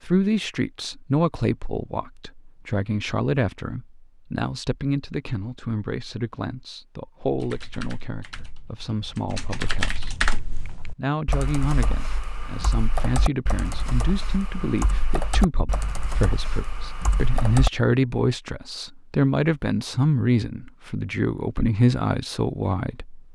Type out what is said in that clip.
Through these streets Noah Claypole walked, dragging Charlotte after him, now stepping into the kennel to embrace at a glance the whole external character of some small public house, now jogging on again, as some fancied appearance induced him to believe it too public for his purpose. In his charity boy's dress, there might have been some reason for the Jew opening his eyes so wide.